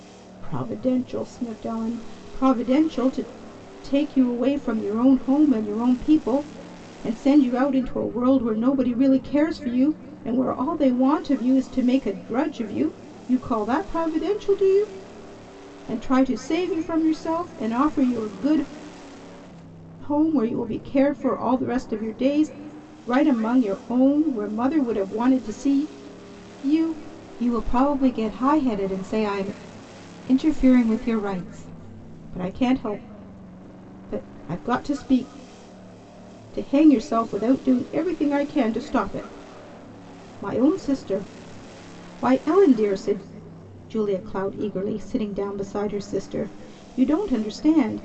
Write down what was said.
"Providential," sniffed Ellen. "Providential to take you away from your own home and your own people, and send you out into a world where nobody really cares for you, and where all they want of you is to make a drudge of you. You call that providential, do you? And try to save you from yourself, and offer you a good home where you will be cared for all the rest of your days, right among your own, where Mother would have wanted to see you. You will probably get high-headed and say I'm interfering with your rights, but I can't help. But I've got to speak. To hang yourself without doing everything I can to stop it. My own sister." "Why, Ellen, dear," said Julia Cloud eagerly, sitting down beside her sister, "you don't understand.